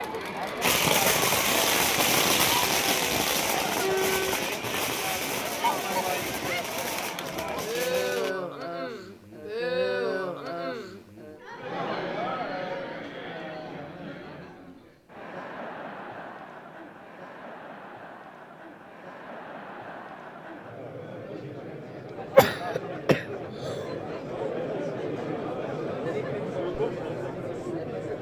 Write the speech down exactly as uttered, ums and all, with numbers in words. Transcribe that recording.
(no speech)